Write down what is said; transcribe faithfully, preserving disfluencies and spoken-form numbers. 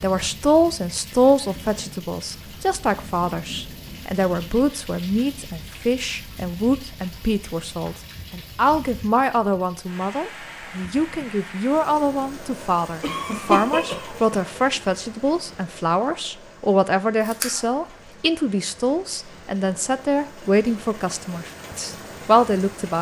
There were stalls and stalls of vegetables, just like Father's. And there were booths where meat and fish and wood and peat were sold. And I'll give my other one to Mother, and you can give your other one to Father. The farmers brought their fresh vegetables and flowers, or whatever they had to sell, into these stalls and then sat there waiting for customers while they looked about.